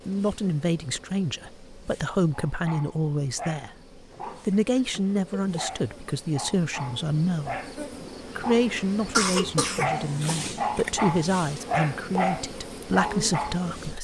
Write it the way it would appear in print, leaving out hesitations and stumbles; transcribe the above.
not an invading stranger, but the home companion always there. The negation never understood because the assertion was unknown. Creation not erased and treasured in memory, but to his eyes uncreated, blackness of darkness.